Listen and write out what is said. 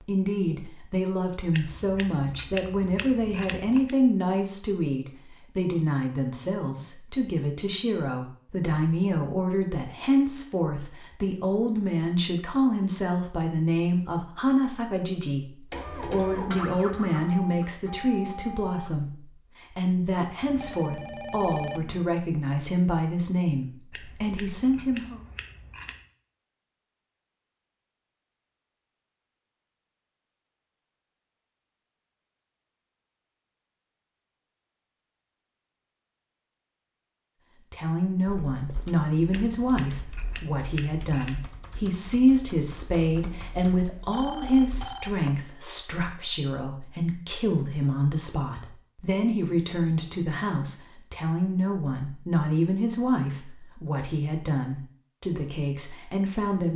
Indeed, they loved him so much that whenever they had anything nice to eat, they denied themselves to give it to Shiro. The daimyo ordered that henceforth the old man should call himself by the name of Hanasaka-jiji, or the old man who makes the trees to blossom, and that henceforth all were to recognize him by this name. And he sent him home. Telling no one, not even his wife, what he had done. He seized his spade and with all his strength struck Shiro and killed him on the spot. Then he returned to the house, telling no one, not even his wife, what he had done. To the cakes and found them